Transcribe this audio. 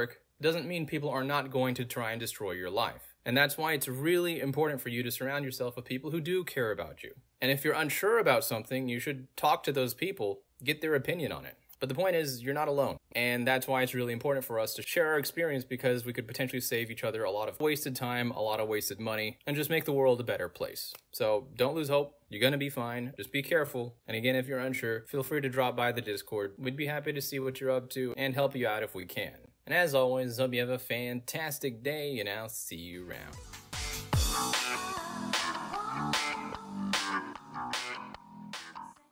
doesn't mean people are not going to try and destroy your life. And that's why it's really important for you to surround yourself with people who do care about you. And if you're unsure about something, you should talk to those people, get their opinion on it. But the point is, you're not alone. And that's why it's really important for us to share our experience, because we could potentially save each other a lot of wasted time, a lot of wasted money, and just make the world a better place. So don't lose hope. You're gonna be fine. Just be careful. And again, if you're unsure, feel free to drop by the Discord. We'd be happy to see what you're up to and help you out if we can. And as always, hope you have a fantastic day, and I'll see you around.